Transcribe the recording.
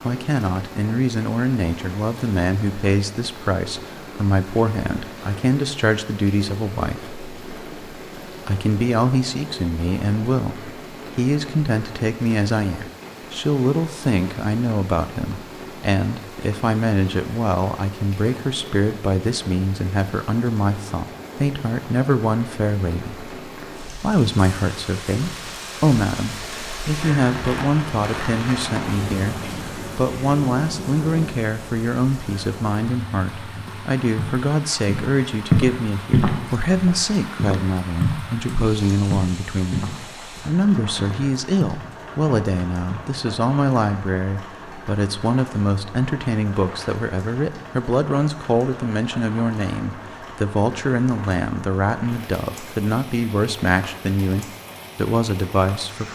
I cannot, in reason or in nature, love the man who pays this price for my poor hand. I can discharge the duties of a wife. I can be all he seeks in me, and will. He is content to take me as I am. She'll little think I know about him, and, if I manage it well, I can break her spirit by this means and have her under my thumb. Faint heart never won fair lady. Why was my heart so faint? Oh, madam, if you have but one thought of him who sent me here, but one last lingering care for your own peace of mind and heart, I do, for God's sake, urge you to give me a hearing. For heaven's sake, cried Madeline, interposing in alarm between them. Remember, sir, he is ill. Well a day now, this is all my library, but it's one of the most entertaining books that were ever written. Her blood runs cold at the mention of your name. The vulture and the lamb, the rat and the dove, could not be worse matched than you. It was a device for